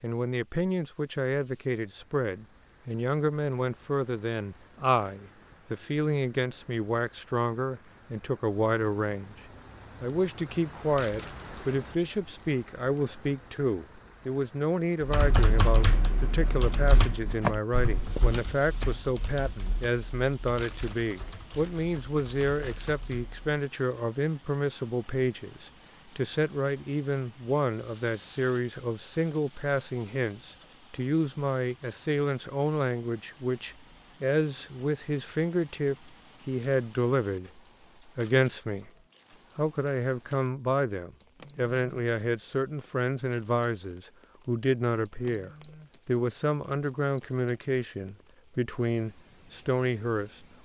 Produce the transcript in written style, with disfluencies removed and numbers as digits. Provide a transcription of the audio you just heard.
And when the opinions which I advocated spread, and younger men went further than I, the feeling against me waxed stronger and took a wider range. I wished to keep quiet, but if bishops speak, I will speak too. There was no need of arguing about particular passages in my writings, when the fact was so patent, as men thought it to be. What means was there except the expenditure of impermissible pages, to set right even one of that series of single passing hints, to use my assailant's own language, which, as with his fingertip he had delivered, against me? How could I have come by them? Evidently I had certain friends and advisers who did not appear. There was some underground communication between Stonyhurst,